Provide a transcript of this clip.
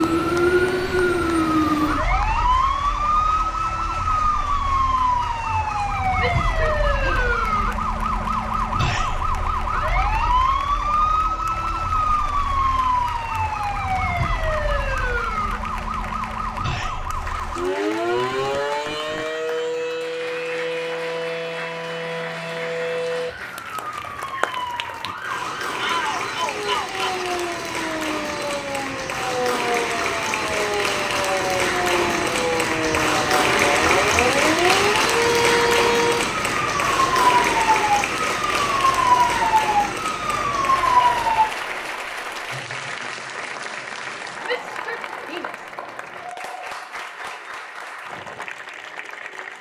(no speech)